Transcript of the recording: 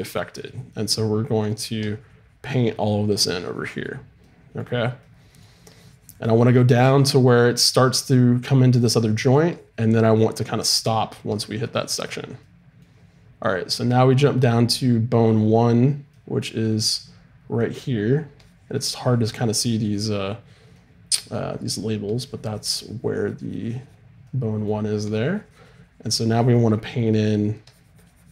affected. And so we're going to paint all of this in over here. Okay. And I want to go down to where it starts to come into this other joint. And then I want to kind of stop once we hit that section. All right. So now we jump down to bone 1, which is right here. And it's hard to kind of see these labels, but that's where the bone 1 is there. And so now we want to paint in